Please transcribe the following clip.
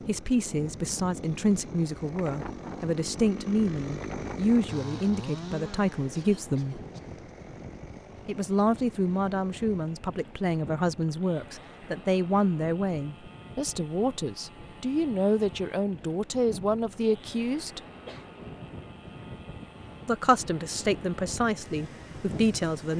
His pieces, besides intrinsic musical worth, have a distinct meaning, usually indicated by the titles he gives them. It was largely through Madame Schumann's public playing of her husband's works that they won their way. Mr. Waters, do you know that your own daughter is one of the accused? The custom to state them precisely, with details of the